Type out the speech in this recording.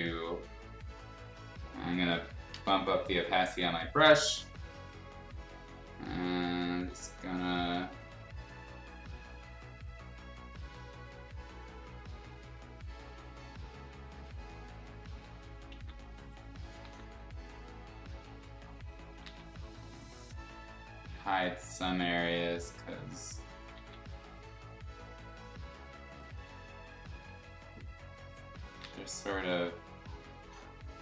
I'm gonna bump up the opacity on my brush. And just gonna hide some areas because they're sort of